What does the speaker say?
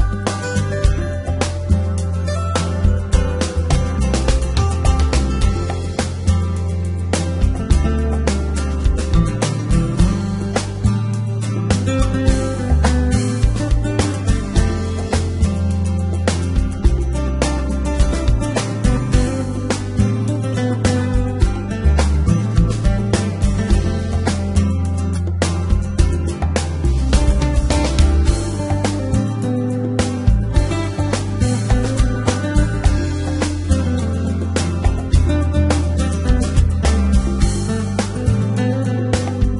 (no speech)